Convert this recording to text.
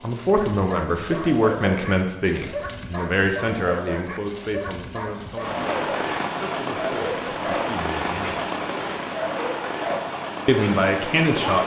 On the 4th of November, 50 workmen commenced digging. In the very center of the enclosed space on the summit of Stony Creek, circled the pole 60 feet into the evening by a cannon shot